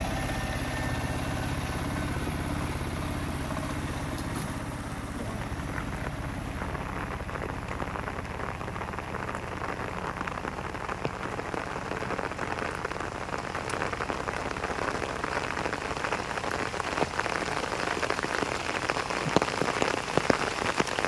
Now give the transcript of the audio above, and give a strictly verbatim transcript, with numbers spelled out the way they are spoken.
(no speech)